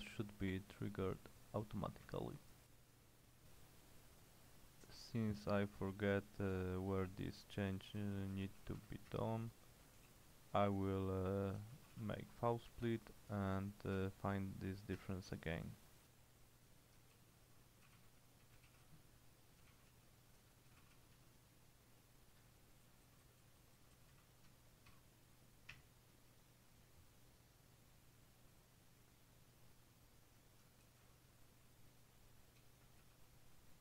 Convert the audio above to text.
should be triggered automatically. Since I forget where this change needs to be done, I will make file split and find this difference again.